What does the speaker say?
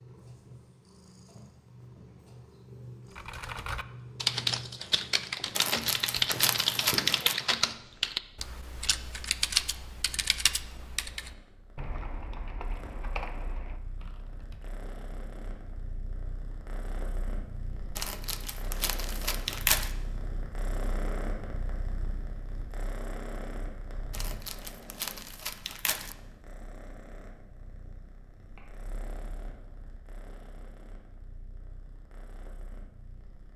(no speech)